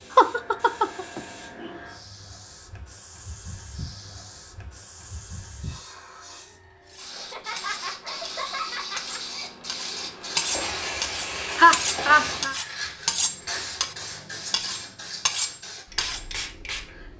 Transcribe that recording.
Ha ha ha.